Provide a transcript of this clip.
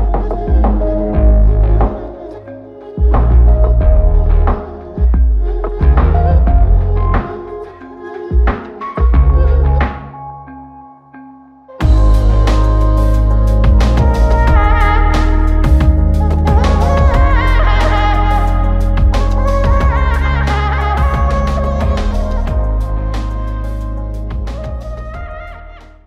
(no speech)